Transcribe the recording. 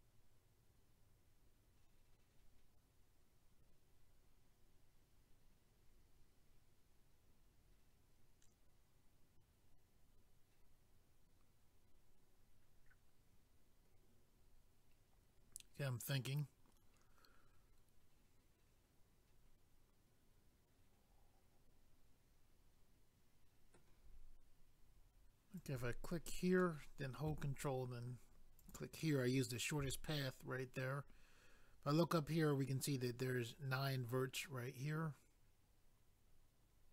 Okay, I'm thinking. Okay, if I click here, then hold Control, then click here, I use the shortest path right there. If I look up here, we can see that there's 9 verts right here.